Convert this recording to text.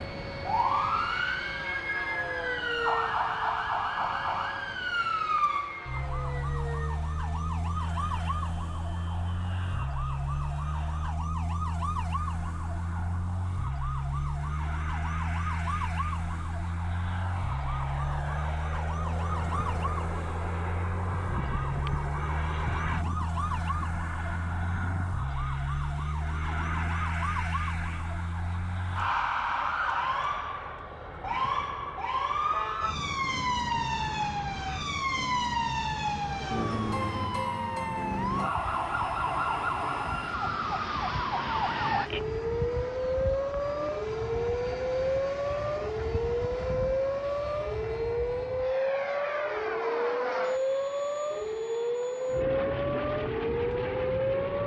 (no speech)